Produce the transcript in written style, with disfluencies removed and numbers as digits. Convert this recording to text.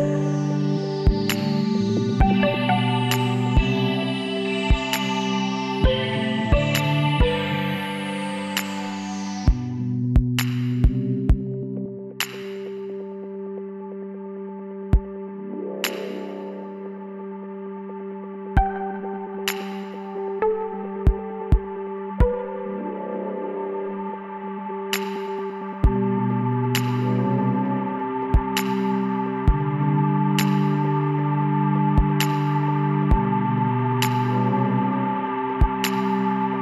(no speech)